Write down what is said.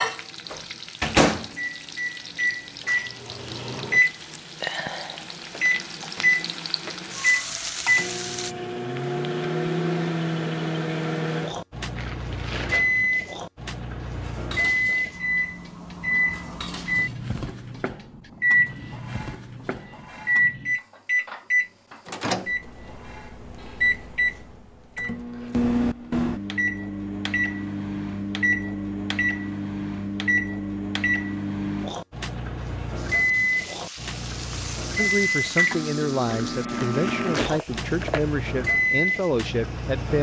For something in their lives that the conventional type of church membership and fellowship had failed.